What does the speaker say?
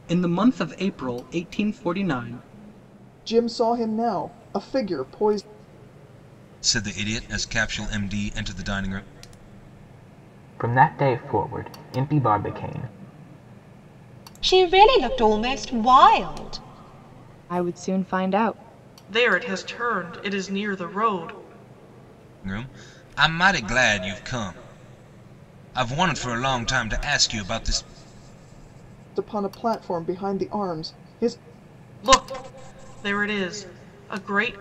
In the month of April, 1849. Jim saw him now, a figure poised, said the idiot as Capsule MD entered the dining room. From that day forward, Impy Barbicane. She really looked almost wild. I would soon find out. There, it has turned. It is near the road. I'm mighty glad you've come. I've wanted for a long time to ask you about this. Upon a platform behind the arms, his... Look! There it is. A great